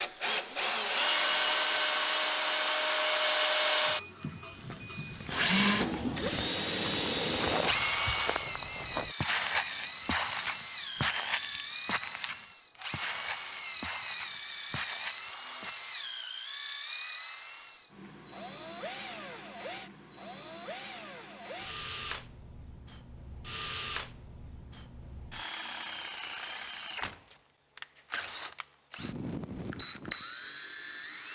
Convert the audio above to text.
(no speech)